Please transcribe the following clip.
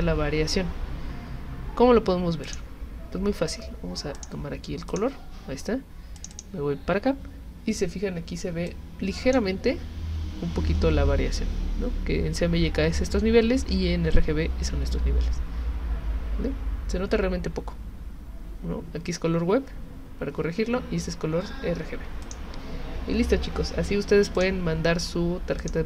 la variación. ¿Cómo lo podemos ver? Pues muy fácil. Vamos a tomar aquí el color. Ahí está. Me voy para acá. Y se fijan, aquí se ve ligeramente un poquito la variación, ¿no? Que en CMYK es estos niveles y en RGB son estos niveles, ¿vale? Se nota realmente poco, ¿no? Aquí es color web para corregirlo y este es color RGB. Y listo, chicos. Así ustedes pueden mandar su tarjeta de